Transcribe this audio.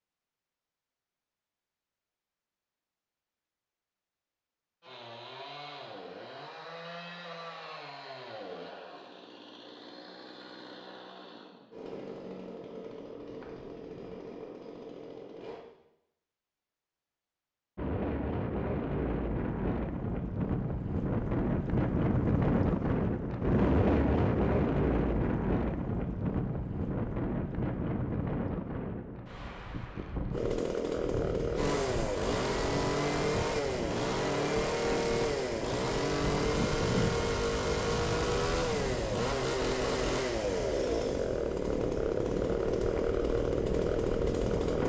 (no speech)